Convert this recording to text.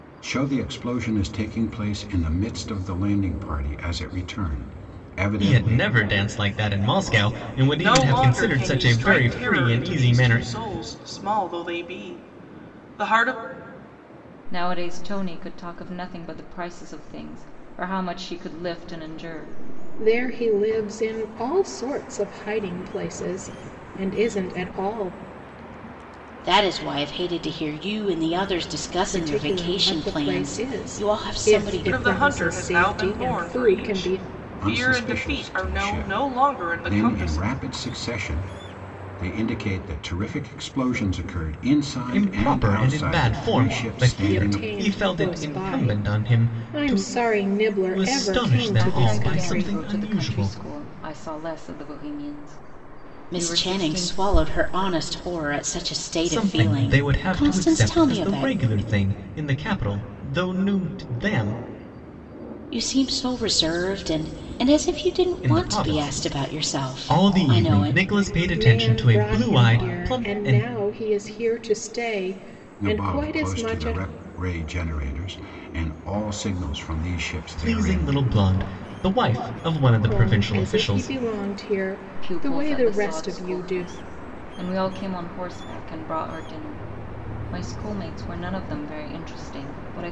Show the explosion is taking place in the midst of the landing party as it returned. Evidently, he had never danced like that in Moscow, and would even have considered such a very free and easy manner. Souls, small though they be. The heart of... Nowadays Tony could talk of nothing but the prices of things, or how much she could lift and endure. There he lives in all sorts of hiding places, and isn't at all. That is why I've hated to hear you and the others discussing your vacation plans. You all have somebody to... The hunter has now been born for each. Fear and defeat are known no longer in the compass. In rapid succession, they indicate that terrific explosions occurred inside and outside and in bad form, but he felt it incumbent on him I'm sorry Nibbler ever astonish them all by something unusual. I saw less of the Bohemians. Miss Channing swallowed her honest horror at such a state of feeling. They would have Constance, to accept as the regular thing in the capital, though new to them. You seem so reserved and as if you didn't want to be asked about yourself. All the evening, Nicholas paid attention to a blue-eyed, plump, and now he is here to stay, and quite as much the ray generators and all signals from these ships. Pleasing little blonde, the wife of one of the provincial officials. He belonged here, the way the rest of you do. And we all came on horseback and brought our dinner. My schoolmates were none of them very interesting, but I